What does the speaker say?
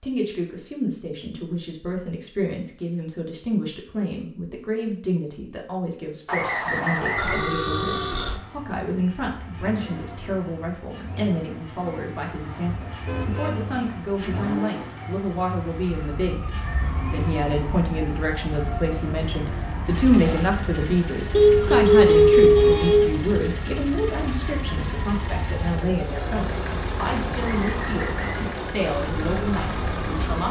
Chingachgook assumed the station to which his birth and experience gave him so distinguished a claim with the grave dignity that always gives force to the mandates of a native leader. Hawkeye was in front, brandishing his terrible rifle and animating his followers by his example. Before the sun could go his own length, little water will be in the big. Then he added, pointing in the direction of the place he mentioned, "The two make enough for the beavers." Hawkeye had, in truth, in these few words, given no bad description of the prospect that now lay in their front. "Bide still in this field, keep stale in the open night. We shall not